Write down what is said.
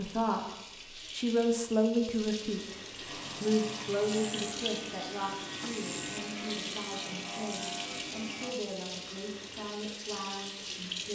thought. She rose slowly to her feet, moved slowly to the cliff that rocked sheer 10 feet aside from the cave, and stood there like a great scarlet flower in still